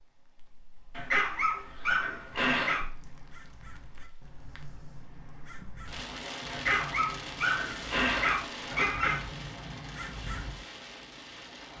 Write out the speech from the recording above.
(no speech)